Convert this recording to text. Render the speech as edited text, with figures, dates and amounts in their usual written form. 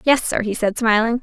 "Yes, sir," he said, smiling.